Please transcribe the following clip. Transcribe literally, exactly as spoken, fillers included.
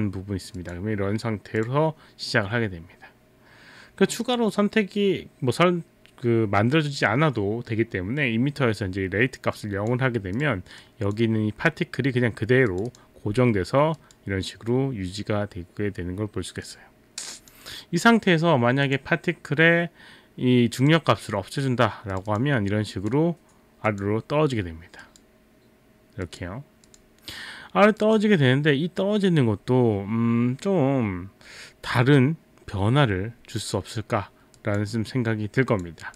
부분이 있습니다. 그러면 이런 상태로 시작을 하게 됩니다. 그 추가로 선택이 뭐 설, 그 만들어지지 않아도 되기 때문에 이미터에서 이제 레이트 값을 영을 하게 되면 여기 있는 이 파티클이 그냥 그대로 고정돼서 이런 식으로 유지가 되게 되는 걸 볼 수가 있어요. 이 상태에서 만약에 파티클의 이 중력 값을 없애준다 라고 하면 이런 식으로 아래로 떨어지게 됩니다. 이렇게요. 아래 떨어지게 되는데 이 떨어지는 것도 음, 좀 다른 변화를 줄 수 없을까 라는 좀 생각이 들 겁니다.